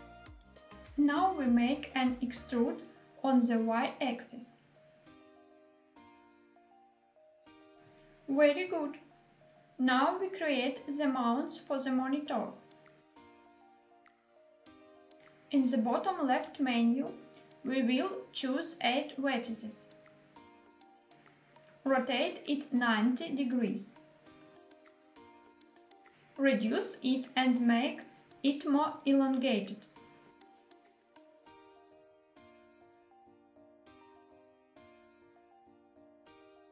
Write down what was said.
Now we make an extrude on the y-axis. Very good. Now we create the mounts for the monitor. In the bottom left menu, we will choose 8 vertices. Rotate it 90 degrees. Reduce it and make it more elongated.